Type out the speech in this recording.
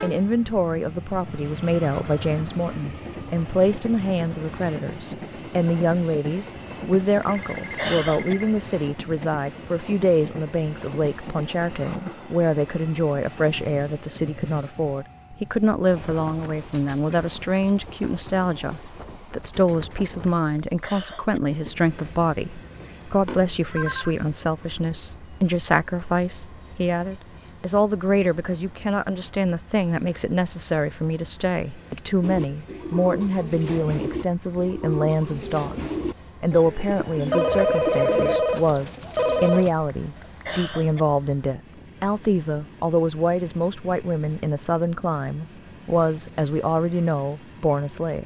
An inventory of the property was made out by James Morton, and placed in the hands of the creditors, and the young ladies, with their uncle, were about leaving the city to reside for a few days on the banks of Lake Pontchartrain, where they could enjoy a fresh air that the city could not afford. He could not live for long away from them without a strange, acute nostalgia that stole his peace of mind and consequently his strength of body. God bless you for your sweet unselfishness, and your sacrifice, he added, is all the greater because you cannot understand the thing that makes it necessary for me to stay. Like too many, Morton had been dealing extensively in lands and stocks, and though apparently in good circumstances, was, in reality, deeply involved in debt. Althesa, although as white as most white women in a southern clime, was, as we already know, born a slave.